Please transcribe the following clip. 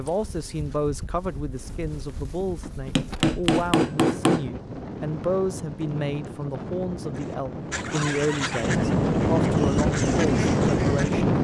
I've also seen bows covered with the skins of the bull snake, all wound with sinew, and bows have been made from the horns of the elk in the early days, after a long course of preparation.